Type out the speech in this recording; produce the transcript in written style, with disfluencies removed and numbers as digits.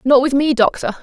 Not with me, Doctor.